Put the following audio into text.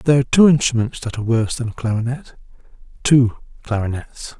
There are two instruments that are worse than a clarinet. Two clarinets.